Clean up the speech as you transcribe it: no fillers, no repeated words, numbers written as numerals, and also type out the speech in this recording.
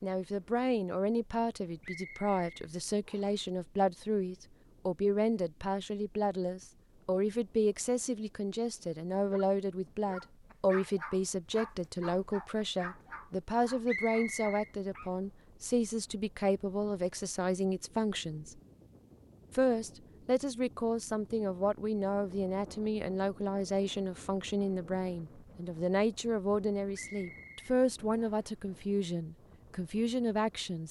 Now if the brain or any part of it be deprived of the circulation of blood through it, or be rendered partially bloodless, or if it be excessively congested and overloaded with blood, or if it be subjected to local pressure, the part of the brain so acted upon ceases to be capable of exercising its functions. First, let us recall something of what we know of the anatomy and localization of function in the brain, and of the nature of ordinary sleep. First, one of utter confusion of action,